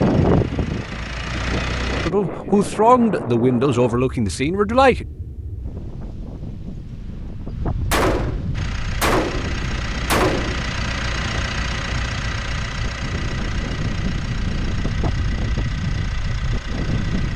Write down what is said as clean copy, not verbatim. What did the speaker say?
who thronged the windows overlooking the scene were delighted.